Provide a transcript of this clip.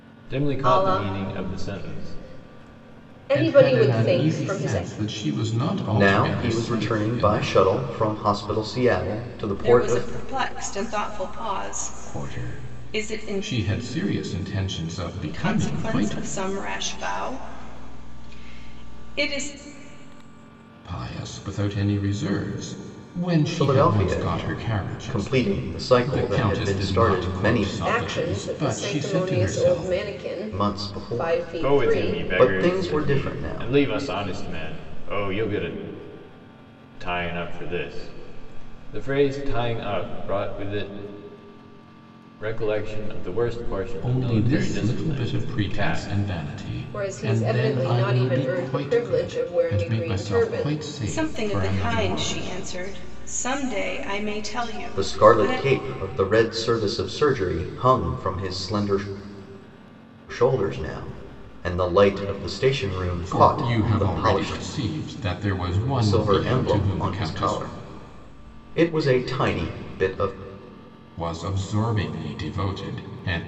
Dimly caught the meaning of the sentence. Anybody would think from his accent that she was not. Now he was returning by shuttle from Hospital Seattle to the port of... There was a perplexed and thoughtful pause. Porter. Is it in... She had serious intentions of becoming consequence of some rash vow? It is... Pious, without any reserves. When she got her carriage, completing the cycle that had been started many actions, but she said to herself months before. 5 feet Go with him, you beggar. But things were different now. And leave us honest men. Oh, you'll get a tying up for this. The phrase tying up brought with it recollection of the worst portion of military discipline, bit of pretense and vanity. Whereas he's evidently not even earned the privilege of wearing a green turban. Something of the kind, she answered. Someday I may tell you. The scarlet cape of the Red Service of Surgery hung from his slender shoulders now, and the light of the station room caught the polished that there was one silver emblem on his collar. It was a tiny bit of... was absorbingly devoted, and